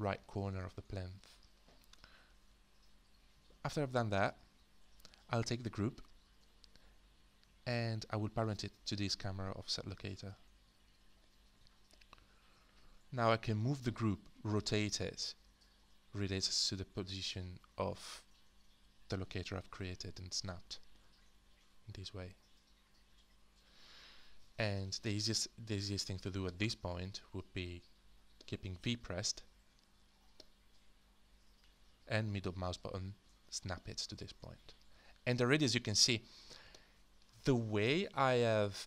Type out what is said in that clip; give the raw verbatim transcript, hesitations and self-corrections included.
right corner of the plinth. After I've done that, I'll take the group and I will parent it to this camera offset locator. Now I can move the group, rotate it, related to the position of the locator I've created and snapped in this way. And the easiest, the easiest thing to do at this point would be keeping V pressed and middle mouse button, snap it to this point. And already, as you can see, the way I have